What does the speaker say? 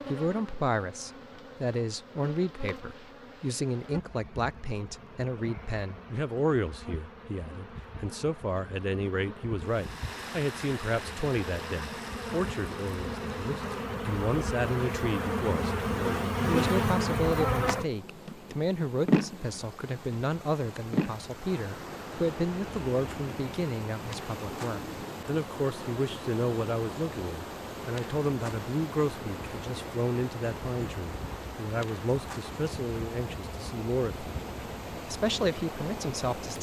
He wrote on papyrus, that is, on reed paper, using an ink like black paint and a reed pen. "We have orioles here," he added, and so far, at any rate, he was right. I had seen perhaps 20 that day. Orchard orioles, and one sat in a tree before us. There was no possibility of a mistake. The man who wrote this epistle could have been none other than the Apostle Peter, who had been with the Lord from the beginning of his public work. Then of course he wished to know what I was looking at, and I told him that a blue grosbeak had just flown into that pine tree, and that I was most distressingly anxious to see more of him. Especially if he permits himself to